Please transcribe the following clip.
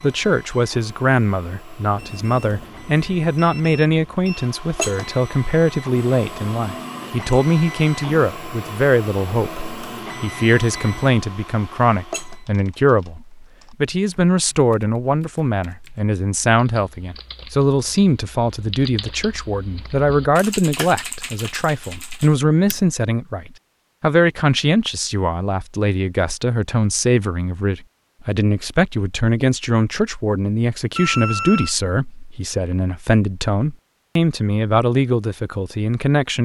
The church was his grandmother, not his mother, and he had not made any acquaintance with her till comparatively late in life. He told me he came to Europe with very little hope. He feared his complaint had become chronic and incurable, but he has been restored in a wonderful manner and is in sound health again. So little seemed to fall to the duty of the church warden that I regarded the neglect as a trifle and was remiss in setting it right. "How very conscientious you are," laughed Lady Augusta, her tone savouring of ridicule. "I didn't expect you would turn against your own churchwarden in the execution of his duty, sir," he said in an offended tone. It came to me about a legal difficulty in connection